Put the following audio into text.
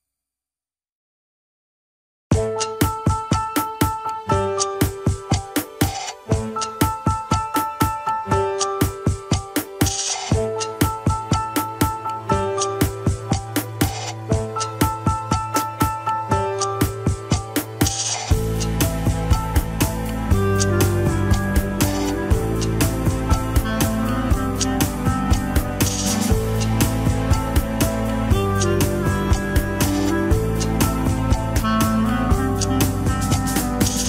(no speech)